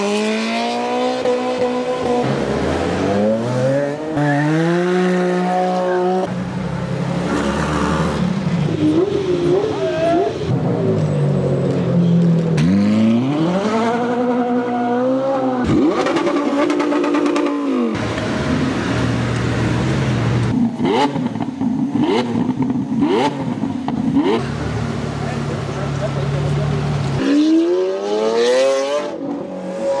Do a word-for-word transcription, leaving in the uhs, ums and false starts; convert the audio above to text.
(no speech)